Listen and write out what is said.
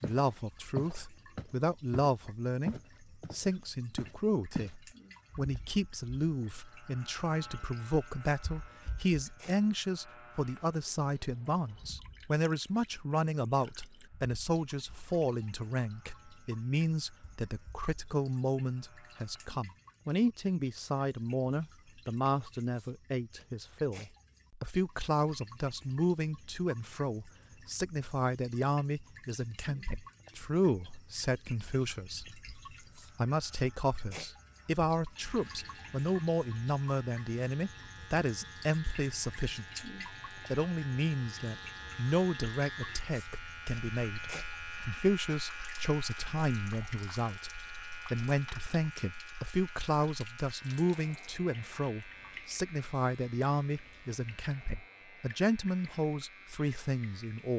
The love of truth, without love of learning, sinks into cruelty. When he keeps aloof and tries to provoke a battle, he is anxious for the other side to advance. When there is much running about and the soldiers fall into rank, it means that the critical moment has come. When eating beside a mourner, the master never ate his fill. A few clouds of dust moving to and fro signify that the army is encamping. "True," said Confucius. "I must take office. If our troops were no more in number than the enemy, that is amply sufficient. It only means that no direct attack can be made." Confucius chose a time when he was out, and went to thank him. A few clouds of dust moving to and fro signify that the army is encamping. A gentleman holds 3 things in awe: